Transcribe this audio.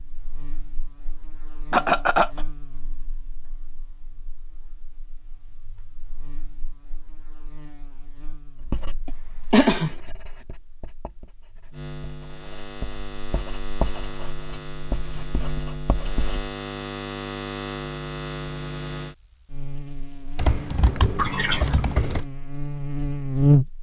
(no speech)